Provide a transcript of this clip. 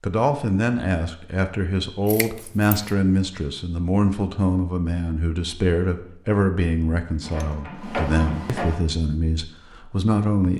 Godolphin then asked after his old master and mistress in the mournful tone of a man who despaired of ever being reconciled to them. With his enemies was not only